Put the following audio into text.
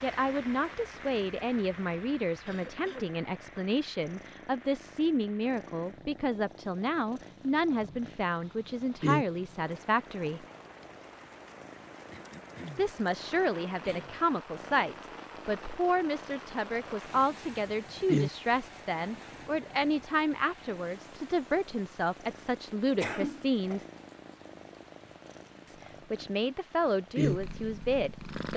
Yet I would not dissuade any of my readers from attempting an explanation of this seeming miracle, because up till now, none has been found which is entirely satisfactory. This must surely have been a comical sight, but poor Mr. Tebrick was altogether too distressed then, or at any time afterwards, to divert himself at such ludicrous scenes, which made the fellow do as he was bid.